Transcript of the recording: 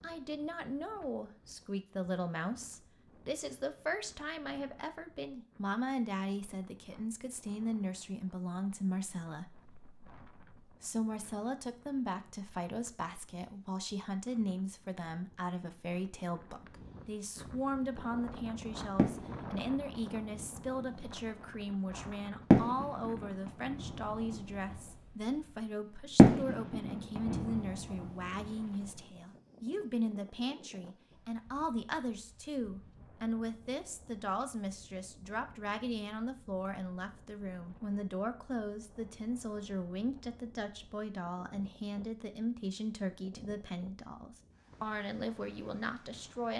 "I did not know," squeaked the little mouse. "This is the first time I have ever been." Mama and Daddy said the kittens could stay in the nursery and belong to Marcella. So Marcella took them back to Fido's basket while she hunted names for them out of a fairy tale book. They swarmed upon the pantry shelves and in their eagerness spilled a pitcher of cream which ran all over the French dolly's dress. Then Fido pushed the door open and came into the nursery wagging his tail. "You've been in the pantry, and all the others too." And with this, the doll's mistress dropped Raggedy Ann on the floor and left the room. When the door closed, the tin soldier winked at the Dutch boy doll and handed the imitation turkey to the penny dolls. "Born and live where you will not destroy